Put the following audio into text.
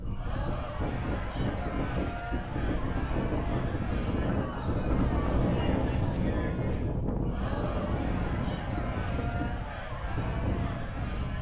(no speech)